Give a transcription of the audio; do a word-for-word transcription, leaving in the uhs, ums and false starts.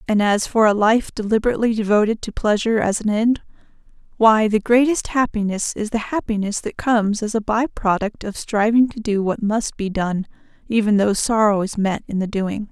And as for a life deliberately devoted to pleasure as an end, why, the greatest happiness is the happiness that comes as a byproduct of striving to do what must be done, even though sorrow is met in the doing.